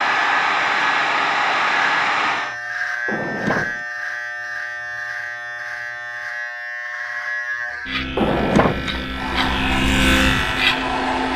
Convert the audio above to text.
(no speech)